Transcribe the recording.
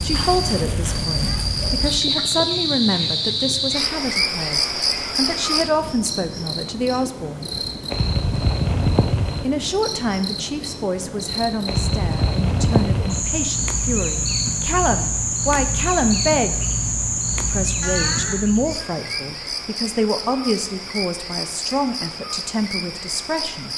She faltered at this point, because she had suddenly remembered that this was a habit of hers, and that she had often spoken of it to the Osbornes. In a short time the chief's voice was heard on the stair in a tone of impatient fury. "Callum! Why, Callum, beg!" Expressed rage, were the more frightful because they were obviously caused by a strong effort to temper with discretion.